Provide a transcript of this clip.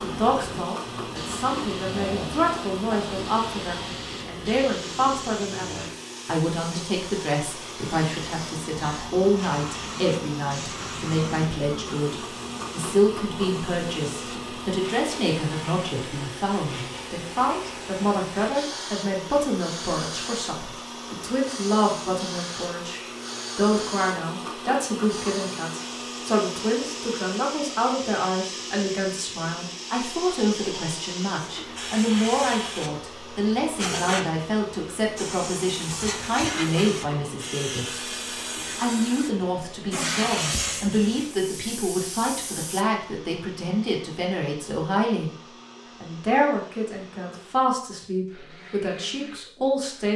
Dogs talk, and something that made a dreadful noise went after them, and they went faster than ever. I would undertake the dress if I should have to sit up all night, every night, to make my pledge good. The silk had been purchased, but a dressmaker had not yet been found. They found that Mother Feather had made buttermilk porridge for supper. The twins loved buttermilk porridge. Don't cry now, that's a good kitten cat. So the twins took their knuckles out of their eyes and began to smile. I thought over the question much, and the more I thought, the less inclined I felt to accept the proposition so kindly made by Mrs. Davis. I knew the North to be strong, and believed that the people would fight for the flag that they pretended to venerate so highly. And there were Kit and Kat fast asleep, with their cheeks all stained